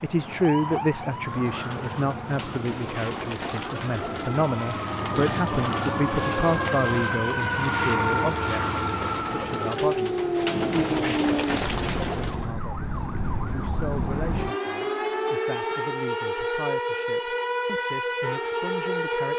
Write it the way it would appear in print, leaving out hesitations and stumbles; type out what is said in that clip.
It is true that this attribution is not absolutely characteristic of mental phenomena, for it happens that we put a part of our ego into material objects, such as our bodies, whose sole relationship is that of a legal proprietorship, consists in expunging the characteristics